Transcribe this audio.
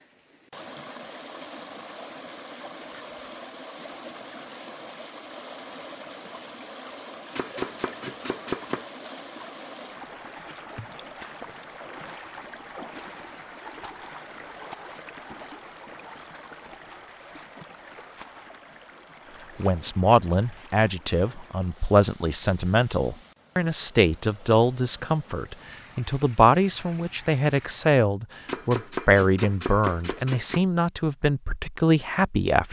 Whence maudlin, adjective, unpleasantly sentimental, are in a state of dull discomfort until the bodies from which they had exhaled were buried and burned, and they seemed not to have been particularly happy after.